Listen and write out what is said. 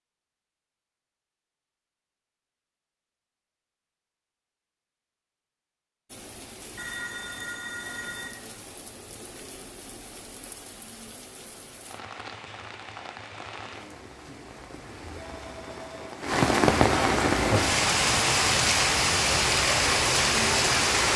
(no speech)